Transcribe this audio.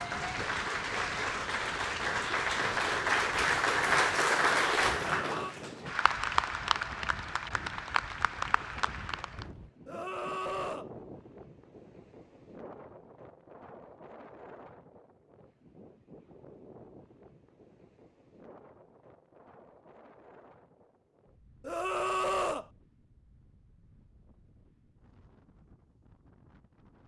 (no speech)